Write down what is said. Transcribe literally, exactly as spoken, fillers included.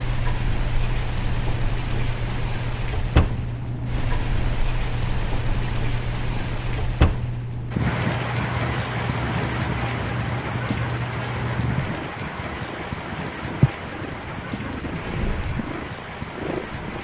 (no speech)